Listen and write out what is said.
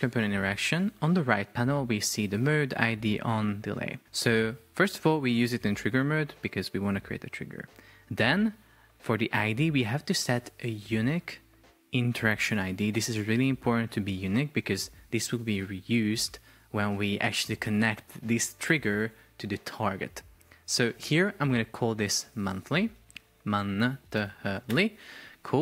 component interaction, on the right panel we see the mode ID on delay. So first of all, we use it in trigger mode because we want to create a trigger. Then for the ID, we have to set a unique interaction ID. This is really important to be unique because this will be reused when we actually connect this trigger to the target. So here I'm going to call this monthly, monthly.